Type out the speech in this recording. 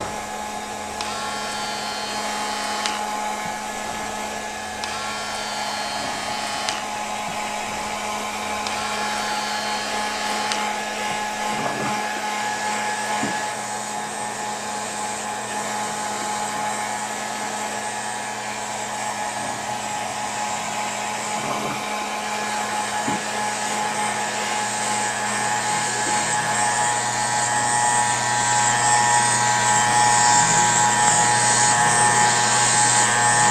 (no speech)